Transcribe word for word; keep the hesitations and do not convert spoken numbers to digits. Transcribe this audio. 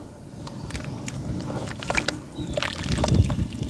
(no speech)